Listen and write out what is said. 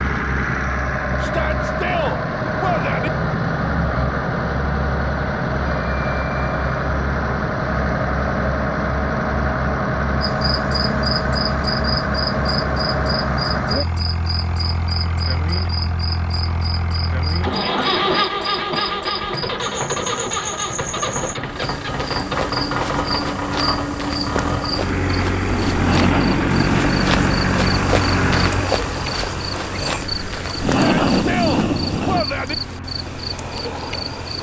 Stand still! Well done!